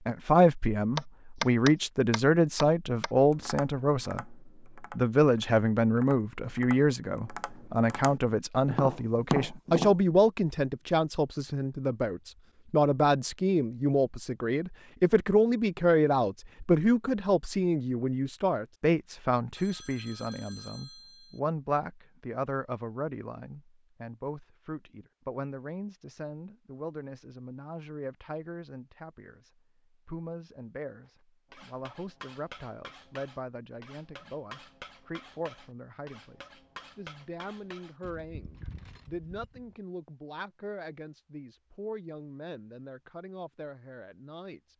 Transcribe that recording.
At 5 p.m., we reached the deserted site of Old Santa Rosa, the village having been removed a few years ago on account of its unhealthy location. I shall be well content if chance helps us into the boat. Not a bad scheme, Eumolpus agreed, if it could only be carried out, but who could help seeing you when you start? Bates found 2 species on Amazon, one black, the other of a ruddy line, and both fruit eaters. But when the rains descend, the wilderness is a menagerie of tigers and tapirs, pumas and bears, while a host of reptiles, led by the gigantic boa, creep forth from their hiding place. This damning harangue, that nothing can look blacker against these poor young men than their cutting off their hair at night.